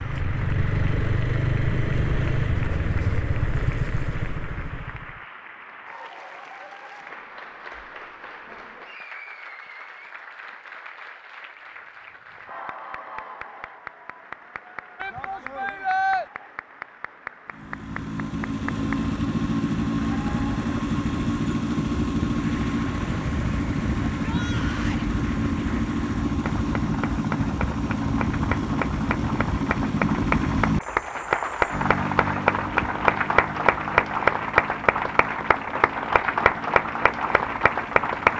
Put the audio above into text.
(no speech)